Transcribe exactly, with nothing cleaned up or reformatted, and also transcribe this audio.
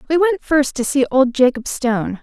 We went first to see old Jacob Stone.